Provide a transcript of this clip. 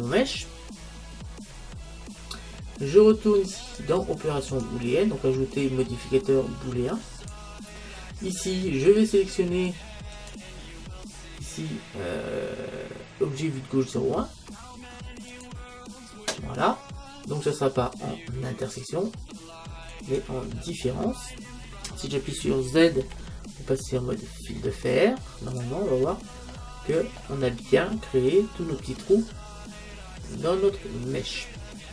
mèche. Je retourne ici dans opération booléenne, donc ajouter modificateur booléen. Ici, je vais sélectionner ici objet vue de gauche 0,1. Voilà, donc ça ne sera pas en intersection, mais en différence. Si j'appuie sur Z, on passe sur mode fil de fer. Normalement, on va voir que on a bien créé tous nos petits trous dans notre mèche.